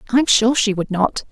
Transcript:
I'm sure she would not.